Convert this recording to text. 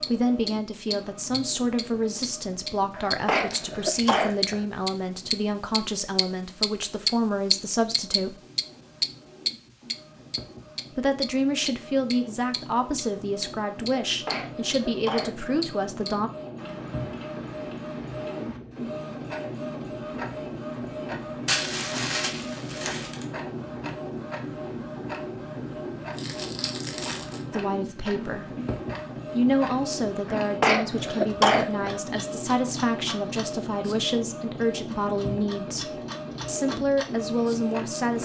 We then began to feel that some sort of a resistance blocked our efforts to proceed from the dream element to the unconscious element for which the former is the substitute. But that the dreamer should feel the exact opposite of the ascribed wish, and should be able to prove to us the white of the paper. You know also that there are dreams which can be recognized as the satisfaction of justified wishes and urgent bodily needs, simpler as well as more satisfying.